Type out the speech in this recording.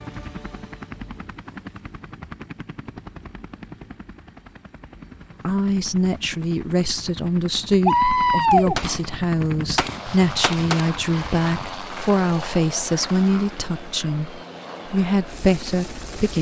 Eyes naturally rested on the stoop of the opposite house. Naturally, I drew back, for our faces were nearly touching. You had better begin.